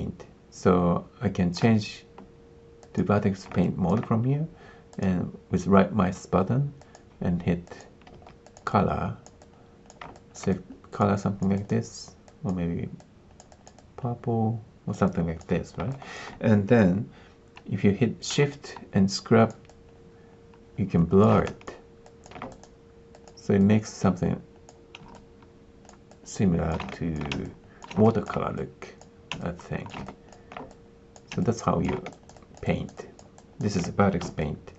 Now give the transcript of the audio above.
So I can change to vertex paint mode from here, and with right mouse button and hit color, select color something like this, or maybe purple or something like this, right? And then if you hit shift and scrub, you can blur it, so it makes something similar to watercolor look, I think. So that's how you paint. This is a vertex paint.